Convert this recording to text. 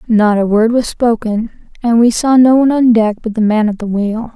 Not a word was spoken, and we saw no one on deck but the man at the wheel.